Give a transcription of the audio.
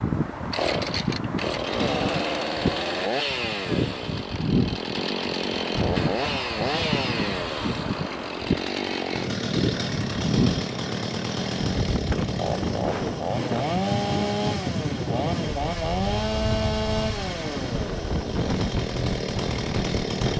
(no speech)